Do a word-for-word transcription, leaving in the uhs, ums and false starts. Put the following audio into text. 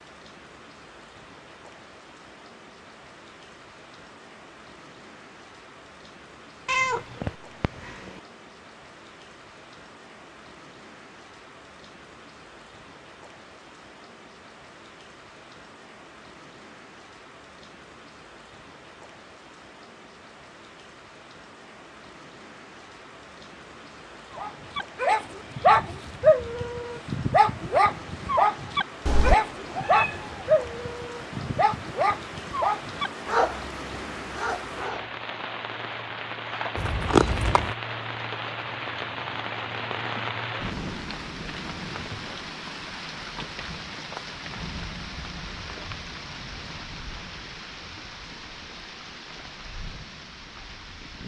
(no speech)